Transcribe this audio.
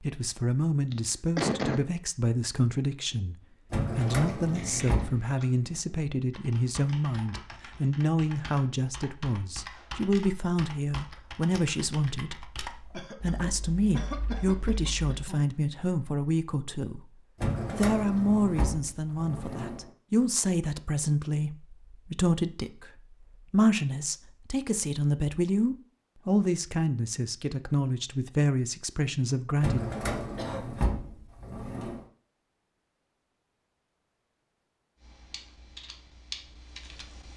It was for a moment disposed to be vexed by this contradiction, and not the less so from having anticipated it in his own mind, and knowing how just it was. She will be found here whenever she's wanted. And as to me, you're pretty sure to find me at home for a week or two. There are more reasons than one for that. You'll say that presently, retorted Dick. Marchioness, take a seat on the bed, will you? All these kindnesses Kit acknowledged with various expressions of gratitude.